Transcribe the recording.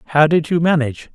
How did you manage?